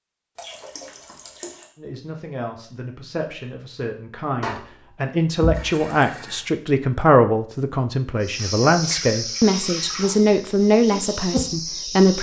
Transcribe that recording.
It is nothing else than a perception of a certain kind, an intellectual act strictly comparable to the contemplation of a landscape. The message was a note from no less a person than the